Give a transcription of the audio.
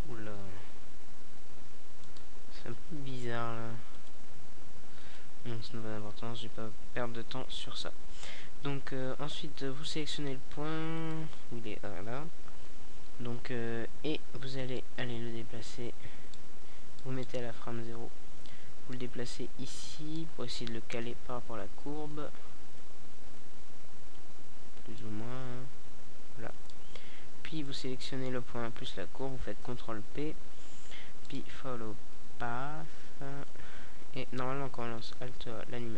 Oula. C'est un peu bizarre là. Ça n'a pas d'importance, je vais pas perdre de temps sur ça. Donc ensuite vous sélectionnez le point où il est là. Donc et vous allez aller le déplacer. Vous mettez à la frame 0. Vous le déplacez ici pour essayer de le caler par rapport à la courbe. Plus ou moins. Voilà. Puis vous sélectionnez le point plus la courbe, vous faites CTRL P. Puis follow path. Et normalement quand on lance Alt l'animation.